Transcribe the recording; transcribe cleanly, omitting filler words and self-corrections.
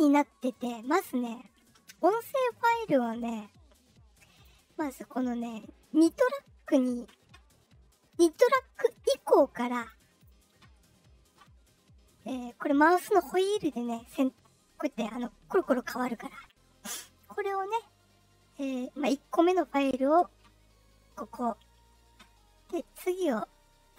になってて、まずね、音声ファイルをね、まずこのね、2トラック以降から、これマウスのホイールでね、こうやってコロコロ変わるから、これをね、1個目のファイルを、ここ。で、次を